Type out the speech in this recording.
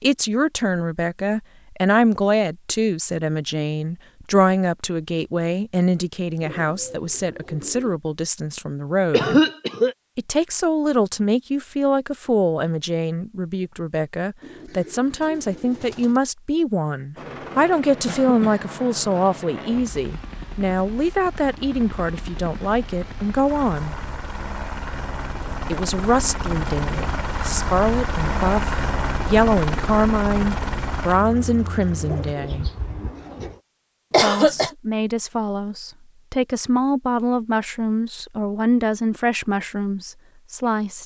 "It's your turn, Rebecca, and I'm glad, too," said Emma Jane, drawing up to a gateway and indicating a house that was set a considerable distance from the road. "It takes so little to make you feel like a fool, Emma Jane," rebuked Rebecca, "that sometimes I think that you must be one. I don't get to feeling like a fool so awfully easy. Now, leave out that eating part if you don't like it, and go on." It was a rustly day, scarlet and buff, yellow and carmine, bronze and crimson day. Sauce made as follows. Take a small bottle of mushrooms or 1 dozen fresh mushrooms, sliced.